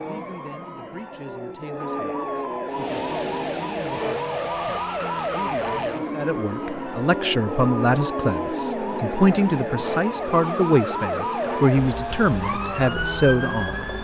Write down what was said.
Leave me then the breeches in the tailor's hands. He can follow me anywhere he has his plans. Greedily as he sat at work, a lecture upon the latticed clevis, and pointing to the precise part of the waistband where he was determined to have it sewed on.